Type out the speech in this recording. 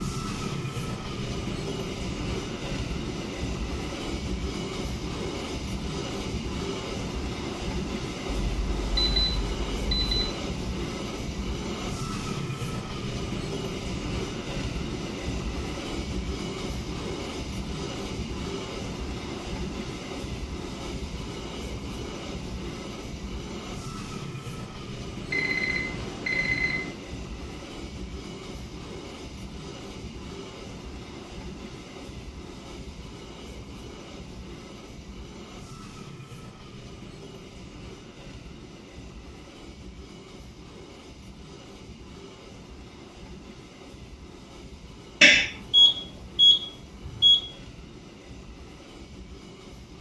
(no speech)